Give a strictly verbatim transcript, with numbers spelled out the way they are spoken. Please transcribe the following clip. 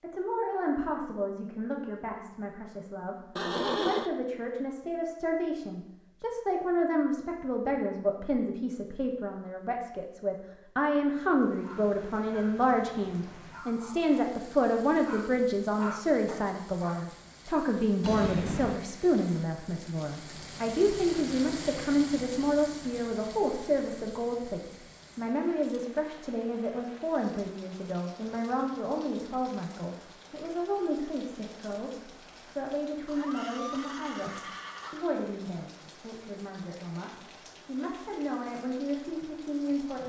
It's more ill impossible as you can look your best, my precious love. Went to the church in a state of starvation, just like one of them respectable beggars what pins a piece of paper on their weskits with 'I am hungry' wrote upon it in large hand, and stands at the foot of one of the bridges on the Surrey side of the water. Talk of being born with a silver spoon in your mouth, Miss Laura. I do think as you must have come into this mortal sphere with a whole service of gold plate. My memory is as fresh today as it was four and thirty years ago, when my wrongs were only a twelvemonth old. It was a lonely place, this grove, for it lay between the meadows and the high road. Why did he then?" answered Margaret Wilmot. "He must have known it when he refused to see me in Port